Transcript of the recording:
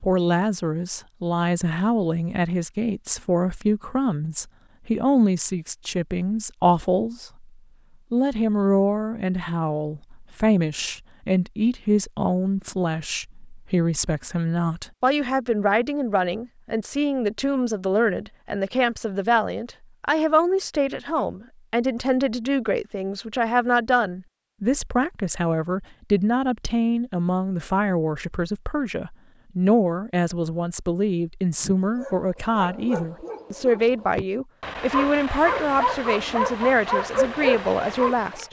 Poor Lazarus lies howling at his gates for a few crumbs. He only seeks chippings, offals. Let him roar and howl, famish, and eat his own flesh. He respects him not. While you have been riding and running, and seeing the tombs of the learned, and the camps of the valiant, I have only stayed at home, and intended to do great things which I have not done. This practice, however, did not obtain among the fire worshippers of Persia, nor, as was once believed, in Sumer or Akkad either. Surveyed by you, if you would impart your observations and narratives as agreeable as your last.